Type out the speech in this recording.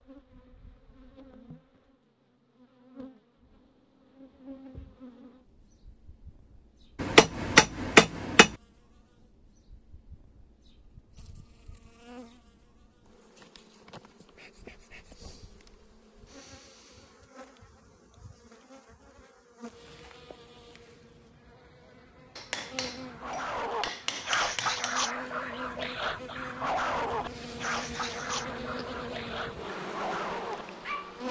(no speech)